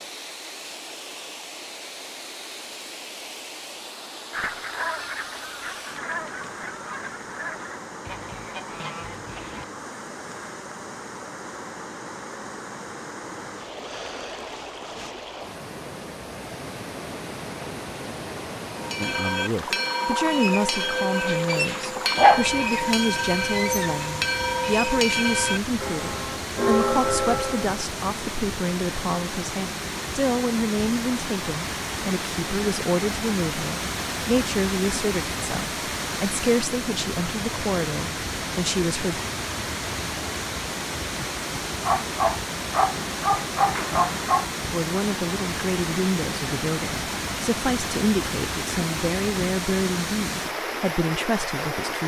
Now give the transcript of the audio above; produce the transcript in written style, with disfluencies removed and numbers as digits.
The journey must have calmed her nerves, for she had become as gentle as a lamb. The operation was soon concluded, and Lecoq swept the dust off the paper into the palm of his hand. Still, when her name had been taken, and a keeper was ordered to remove her, nature reasserted itself, and scarcely had she entered the corridor than she was heard. Toward one of the little grated windows of the building, sufficed to indicate that some very rare bird indeed had been entrusted with its treatment.